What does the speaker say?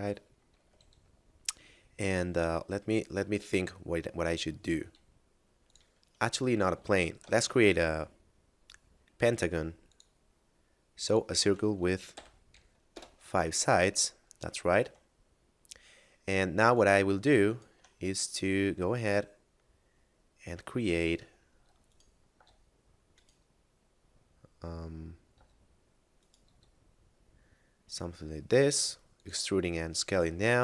right? And let me think what I should do. Actually, not a plane. Let's create a pentagon. So a circle with 5 sides. That's right. And now what I will do is to go ahead and create something like this, extruding and scaling down.